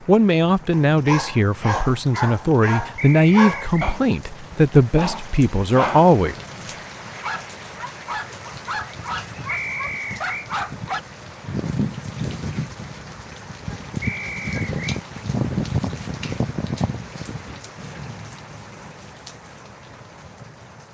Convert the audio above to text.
One may often nowadays hear from persons in authority the naive complaint that the best peoples are always